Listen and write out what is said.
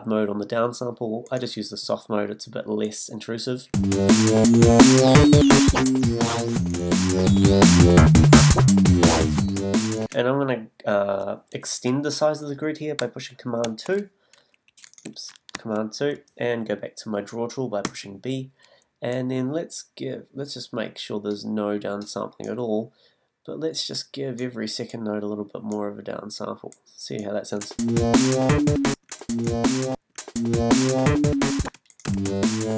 mode on the downsample. I just use the soft mode, it's a bit less intrusive. And I'm going to extend the size of the grid here by pushing Command 2. Oops, Command 2, and go back to my draw tool by pushing B. And then let's just make sure there's no downsampling at all. But let's just give every second node a little bit more of a downsample. See how that sounds.